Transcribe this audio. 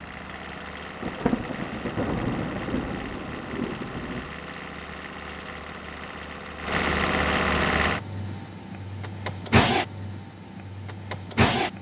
(no speech)